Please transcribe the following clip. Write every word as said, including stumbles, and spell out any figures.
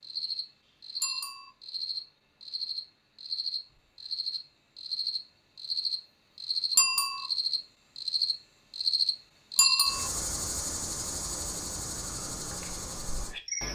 (no speech)